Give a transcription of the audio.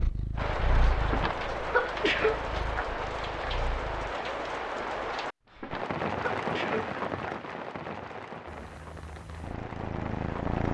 (no speech)